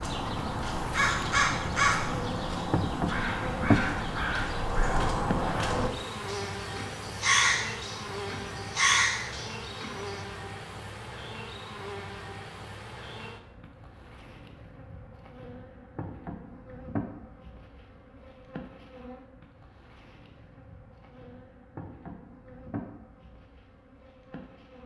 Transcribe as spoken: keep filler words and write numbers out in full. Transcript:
(no speech)